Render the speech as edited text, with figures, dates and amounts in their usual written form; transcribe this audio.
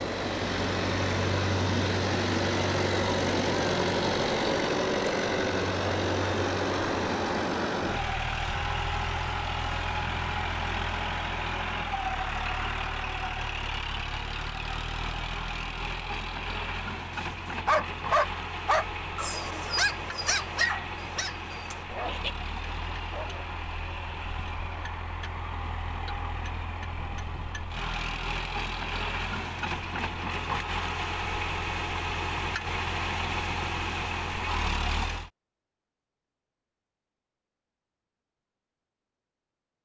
(no speech)